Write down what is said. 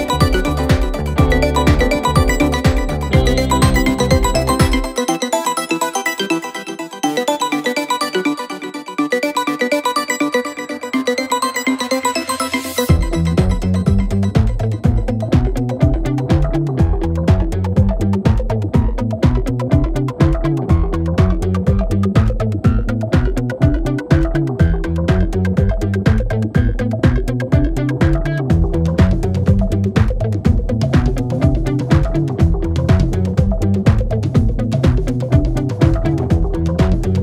(no speech)